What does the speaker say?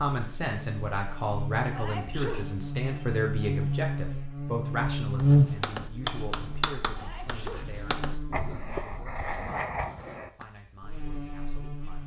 Common sense and what I call radical empiricism stand for their being objective. Both rationalism and the usual empiricism claim that they are exclusive of the world of finite mind or the absolute mind.